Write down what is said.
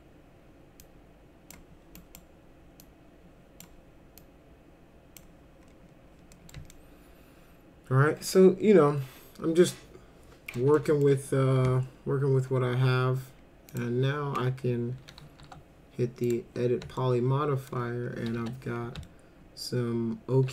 All right, so I'm just working with what I have, and now I can hit the edit poly modifier, and I've got some OK